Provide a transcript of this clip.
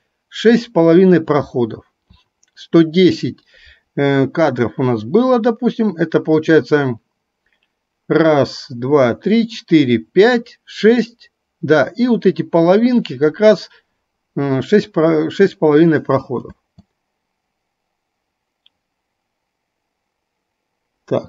6,5 проходов. 110 кадров у нас было, допустим. Это получается 1, 2, 3, 4, 5, 6. Да, и вот эти половинки как раз 6,5 проходов. Так.